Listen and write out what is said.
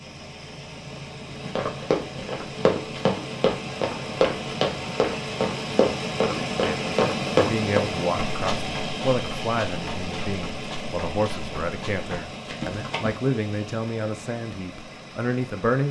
Being able to walk across, more like a fly than being, well, the horses were at a camp there. I meant, like living, they tell me, on a sand heap, underneath a burning